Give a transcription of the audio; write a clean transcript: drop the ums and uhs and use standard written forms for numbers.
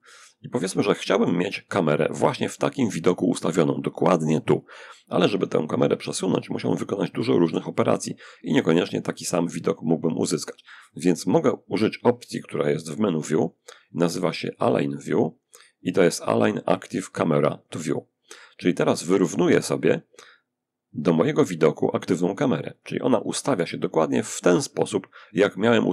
I powiedzmy, że chciałbym mieć kamerę właśnie w takim widoku ustawioną, dokładnie tu. Ale żeby tę kamerę przesunąć, musiałbym wykonać dużo różnych operacji i niekoniecznie taki sam widok mógłbym uzyskać. Więc mogę użyć opcji, która jest w menu View, nazywa się Align View i to jest Align Active Camera to View. Czyli teraz wyrównuję sobie do mojego widoku aktywną kamerę, czyli ona ustawia się dokładnie w ten sposób, jak miałem